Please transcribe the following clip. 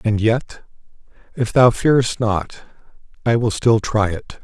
And yet, if thou fearest not, I will still try it.